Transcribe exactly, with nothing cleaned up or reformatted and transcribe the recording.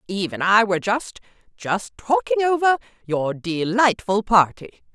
Eve and I were just, just talking over your delightful party.